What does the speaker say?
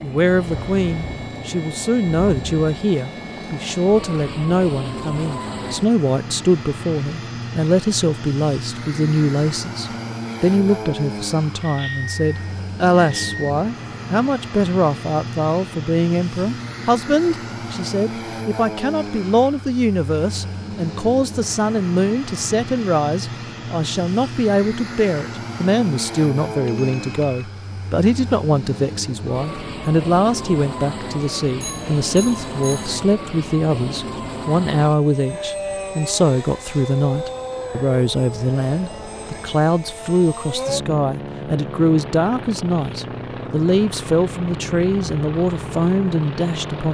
Beware of the Queen. She will soon know that you are here. Be sure to let no one come in. Snow White stood before him and let herself be laced with the new laces. Then he looked at her for some time and said, "Alas, wife, how much better off art thou for being emperor?" "Husband," she said, "if I cannot be lord of the universe and cause the sun and moon to set and rise, I shall not be able to bear it." The man was still not very willing to go, but he did not want to vex his wife, and at last he went back to the sea, and the 7th dwarf slept with the others, 1 hour with each, and so got through the night. It rose over the land, the clouds flew across the sky, and it grew as dark as night. The leaves fell from the trees, and the water foamed and dashed upon